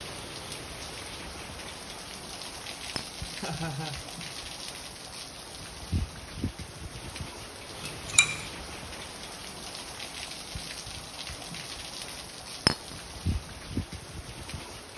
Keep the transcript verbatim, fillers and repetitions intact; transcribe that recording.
(no speech)